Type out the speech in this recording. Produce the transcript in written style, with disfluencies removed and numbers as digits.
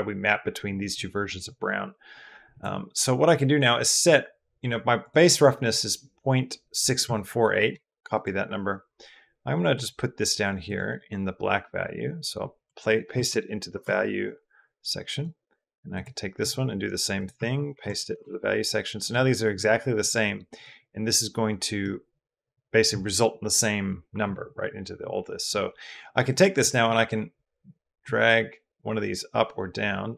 we map between these two versions of brown. So what I can do now is set, my base roughness is 0.6148. Copy that number. I'm going to just put this down here in the black value. So I'll paste it into the value section. And I can take this one and do the same thing, paste it to the value section. So now these are exactly the same. And this is going to basically result in the same number right into all this. So I can take this now and I can drag one of these up or down